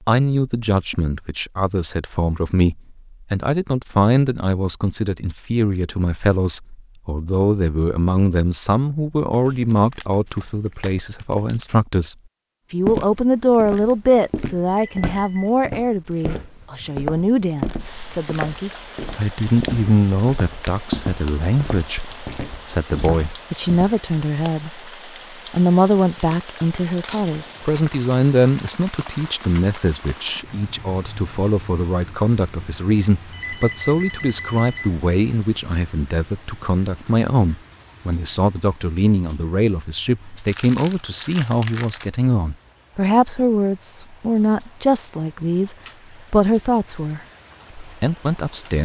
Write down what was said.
I knew the judgment which others had formed of me, and I did not find that I was considered inferior to my fellows, although there were among them some who were already marked out to fill the places of our instructors. If you will open the door a little bit so that I can have more air to breathe, I'll show you a new dance, said the monkey. I didn't even know that ducks had a language, said the boy. But she never turned her head, and the mother went back into her cottage. Present design, then, is not to teach the method which each ought to follow for the right conduct of his reason, but solely to describe the way in which I have endeavored to conduct my own. When they saw the doctor leaning on the rail of his ship, they came over to see how he was getting on. Perhaps her words were not just like these, but her thoughts were. And went upstairs